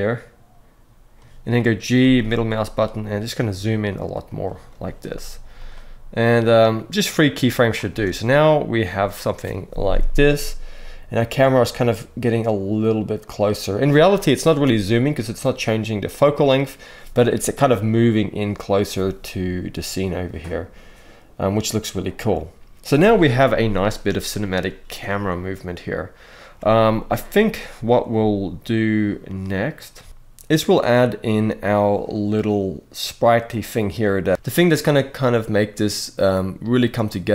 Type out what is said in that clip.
here. And then go G, middle mouse button, and just gonna zoom in a lot more like this. And just 3 keyframes should do. So now we have something like this, and our camera is kind of getting a little bit closer. In reality, it's not really zooming because it's not changing the focal length, but it's kind of moving in closer to the scene over here, which looks really cool. So now we have a nice bit of cinematic camera movement here. I think what we'll do next is we'll add in our little sprightly thing here, the thing that's gonna kind of make this really come together.